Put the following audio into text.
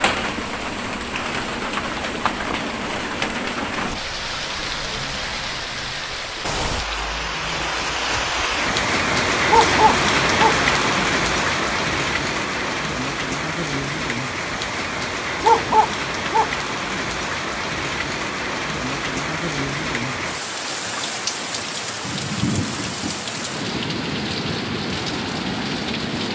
(no speech)